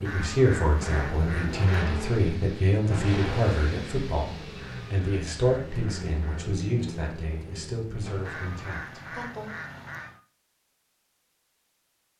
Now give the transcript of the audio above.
It was here, for example, in 1893 that Yale defeated Harvard at football, and the historic pigskin which was used that day is still preserved intact.